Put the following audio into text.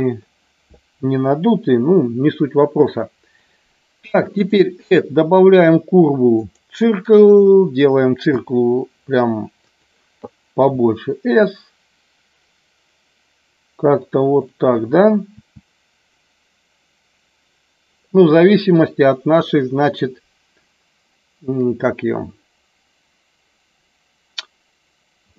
не надутый, ну, не суть вопроса. Так, теперь добавляем курву циркл, делаем цирклу прям побольше S. Как-то вот так, да? Ну, в зависимости от наших, значит, как ее,